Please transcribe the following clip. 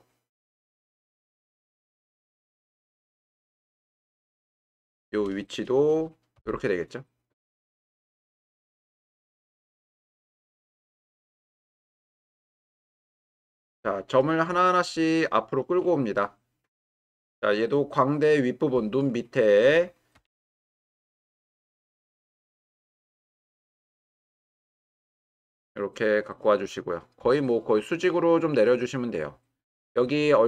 요 위치도 이렇게 되겠죠. 자, 점을 하나하나씩 앞으로 끌고 옵니다. 자, 얘도 광대 윗부분 눈 밑에 이렇게 갖고 와 주시고요. 거의 수직으로 좀 내려주시면 돼요. 여기